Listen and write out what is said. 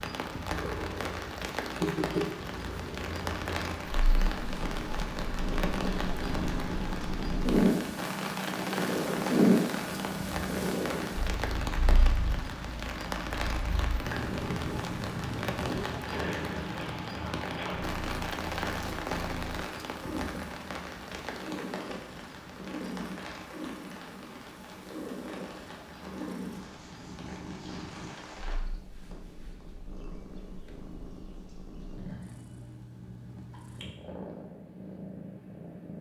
(no speech)